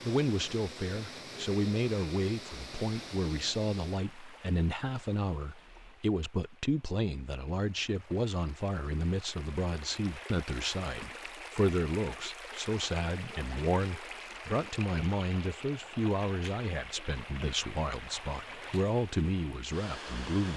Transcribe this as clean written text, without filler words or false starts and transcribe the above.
The wind was still fair, so we made our way for the point where we saw the light, and in half an hour it was but too plain that a large ship was on fire in the midst of the broad sea at their side, for their looks, so sad and worn, brought to my mind the first few hours I had spent in this wild spot, where all to me was wrapped in gloom.